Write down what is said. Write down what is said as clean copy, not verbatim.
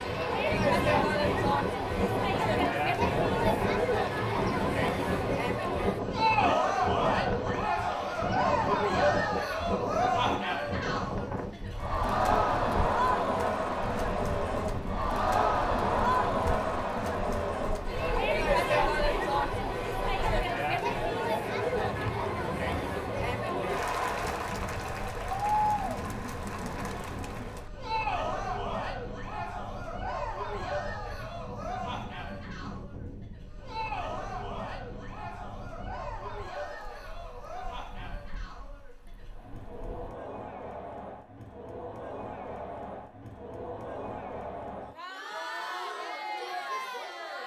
(no speech)